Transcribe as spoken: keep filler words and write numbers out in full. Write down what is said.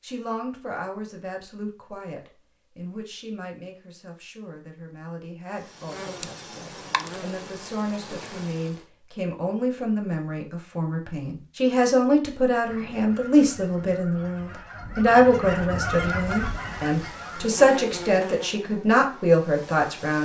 She longed for hours of absolute quiet in which she might make herself sure that her malady had also passed away, and that the soreness which remained came only from the memory of former pain. "She has only to put out her hand the least little bit in the world, and I will go the rest of the way." And to such extent that she could not wheel her thoughts round